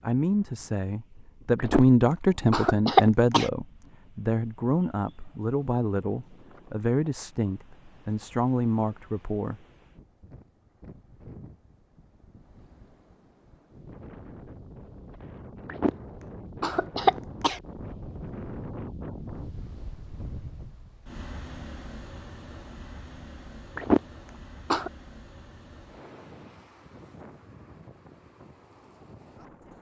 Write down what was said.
I mean to say that between Dr. Templeton and Bedloe there had grown up, little by little, a very distinct and strongly marked rapport.